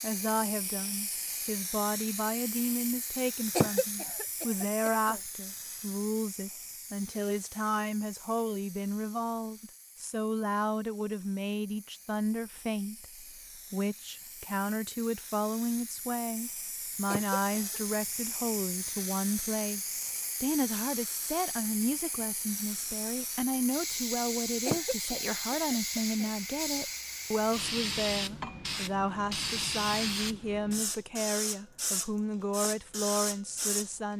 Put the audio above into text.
as I have done. His body by a demon is taken from him, who thereafter rules it until his time has wholly been revolved, so loud it would have made each thunder faint, which, counter to it following its way, mine eyes directed wholly to one place. Dana's heart is set on her music lessons, Miss Barry, and I know too well what it is to set your heart on a thing and not get it. Who else was there? Thou hast beside thee him, the Vicaria, of whom the gore at Florence slit asunder.